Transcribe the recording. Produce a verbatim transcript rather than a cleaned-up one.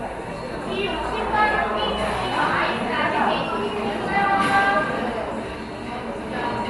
(no speech)